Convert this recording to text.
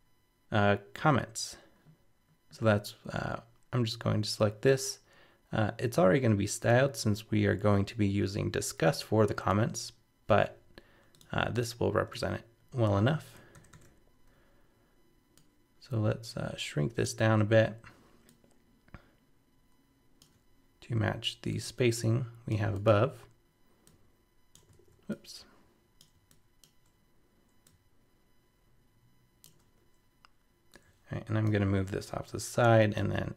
comments. So that's, I'm just going to select this. It's already going to be styled since we are going to be using discuss for the comments, but this will represent it well enough. So let's shrink this down a bit to match the spacing we have above. Whoops. All right, and I'm going to move this off to the side and then